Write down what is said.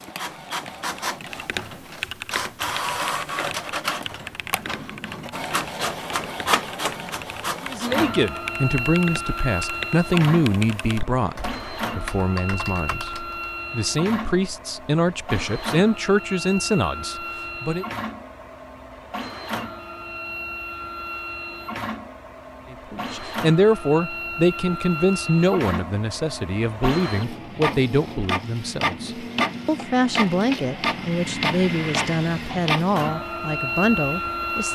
Naked. And to bring this to pass, nothing new need be brought before men's minds. The same priests and archbishops and churches and synods, but it and therefore they can convince no one of the necessity of believing what they don't believe themselves. Old-fashioned blanket in which the baby was done up head and all, like a bundle,